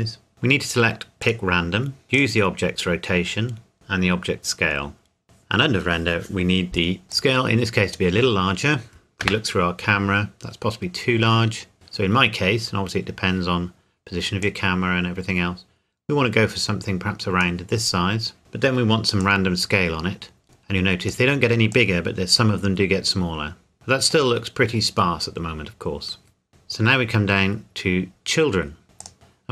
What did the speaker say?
We need to select Pick Random, use the object's rotation and the object scale. And under render, we need the scale, in this case, to be a little larger. If we look through our camera, that's possibly too large. So in my case, and obviously it depends on position of your camera and everything else, we want to go for something perhaps around this size, but then we want some random scale on it. And you'll notice they don't get any bigger, but some of them do get smaller. But that still looks pretty sparse at the moment, of course. So now we come down to children.